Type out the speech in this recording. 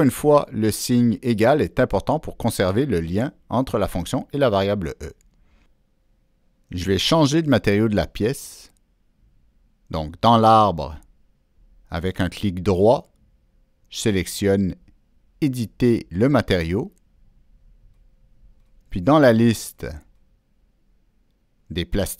Une fois le signe égal est important pour conserver le lien entre la fonction et la variable e. Je vais changer de matériau de la pièce. Donc, dans l'arbre, avec un clic droit, je sélectionne « Éditer le matériau ». Puis dans la liste des plastiques,